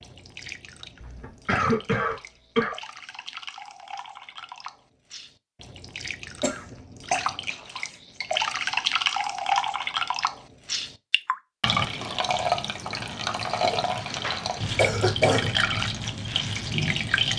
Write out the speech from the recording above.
(no speech)